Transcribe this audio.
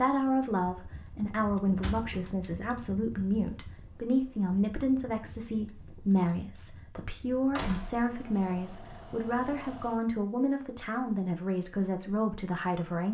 that hour of love, an hour when voluptuousness is absolutely mute, beneath the omnipotence of ecstasy, Marius, the pure and seraphic Marius, would rather have gone to a woman of the town than have raised Cosette's robe to the height of her ankle.